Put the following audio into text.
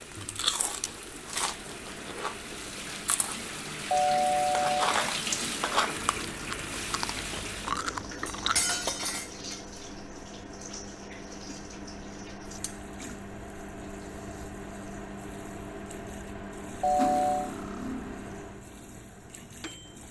(no speech)